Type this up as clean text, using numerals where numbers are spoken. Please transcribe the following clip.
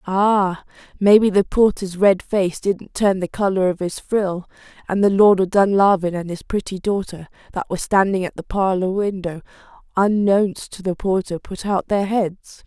Ah, maybe the porter's red face didn't turn the colour of his frill, and the Lord of Dunlavin and his pretty daughter, that were standing at the parlour window, unknownst to the porter, put out their heads.